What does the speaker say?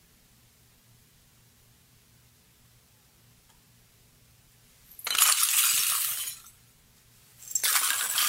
(no speech)